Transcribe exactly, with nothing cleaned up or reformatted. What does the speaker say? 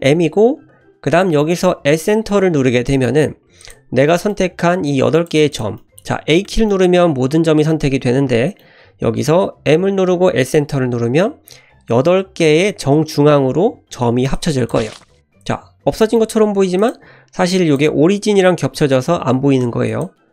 M이고 그 다음 여기서 에스엔터를 누르게 되면은 내가 선택한 이 여덟 개의 점, 자 A키를 누르면 모든 점이 선택이 되는데 여기서 M을 누르고 에스엔터를 누르면 여덟 개의 정중앙으로 점이 합쳐질 거예요. 자, 없어진 것처럼 보이지만 사실 이게 오리진이랑 겹쳐져서 안 보이는 거예요.